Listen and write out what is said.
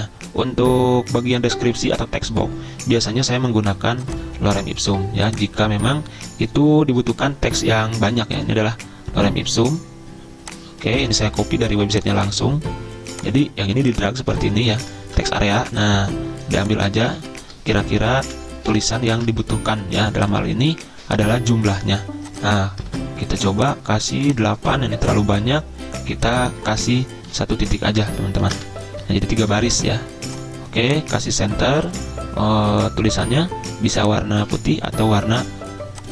Untuk bagian deskripsi atau text box, biasanya saya menggunakan lorem ipsum ya, jika memang itu dibutuhkan teks yang banyak ya. Ini adalah lorem ipsum. Oke, ini saya copy dari websitenya langsung. Jadi yang ini di drag seperti ini ya, text area. Nah, diambil aja kira-kira tulisan yang dibutuhkan ya. Dalam hal ini adalah jumlahnya. Nah, kita coba kasih 8, ini terlalu banyak. Kita kasih 1 titik aja teman-teman. Nah, jadi 3 baris ya. Oke, kasih center. Tulisannya bisa warna putih atau warna